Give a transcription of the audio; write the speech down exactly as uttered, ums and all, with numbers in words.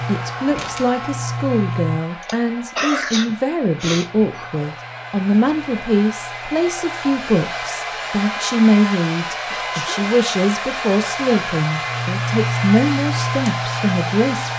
It looks like a schoolgirl and is invariably awkward. On the mantelpiece, place a few books that she may read if she wishes before sleeping. It takes no more steps than a graceful